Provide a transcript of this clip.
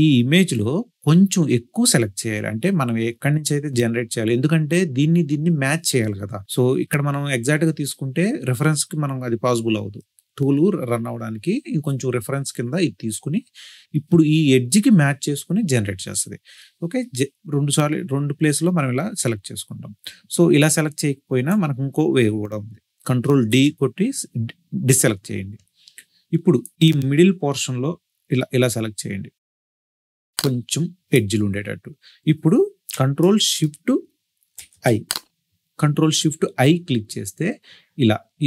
ఈ ఇమేజ్‌లో కొంచెం ఎక్కువ సెలెక్ట్ చేయాలి. అంటే మనం ఎక్కడి నుంచి అయితే జనరేట్ చేయాలి. ఎందుకంటే దీన్ని మ్యాచ్ చేయాలి కదా! సో, ఇక్కడ మనం ఎగ్జాక్ట్‌గా తీసుకుంటే రిఫరెన్స్‌కి మనం అది పాసిబుల్ అవ్వదు. టూలు రన్ అవ్వడానికి ఇంకొంచెం రిఫరెన్స్ కింద ఇది తీసుకొని ఇప్పుడు ఈ ఎడ్జ్‌కి మ్యాచ్ చేసుకొని జనరేట్ చేస్తది. ఓకే. 2 ప్లేస్‌లో మనం ఇలా సెలెక్ట్ చేసుకుంటాం. సో, ఇలా సెలెక్ట్ చేయకపోయినా మనకు ఇంకో వే కూడా ఉంది. కంట్రోల్ డి కొట్టి డిసెలెక్ట్ చేయండి. ఇప్పుడు ఈ మిడిల్ పోర్షన్‌లో ఇలా సెలెక్ట్ చేయండి. కొంచెం ఎడ్జ్‌లు ఉండేటట్టు. ఇప్పుడు కంట్రోల్ షిఫ్ట్ ఐ క్లిక్ చేస్తే ఇలా